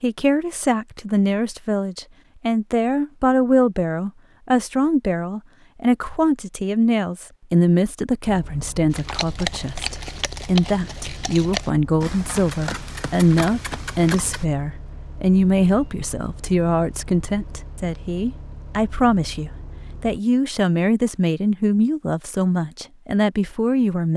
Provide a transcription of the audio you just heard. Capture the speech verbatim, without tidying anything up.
He carried a sack to the nearest village, and there bought a wheelbarrow, a strong barrel, and a quantity of nails. In the midst of the cavern stands a copper chest. In that you will find gold and silver, enough and to spare, and you may help yourself to your heart's content, said he. I promise you that you shall marry this maiden whom you love so much, and that before you are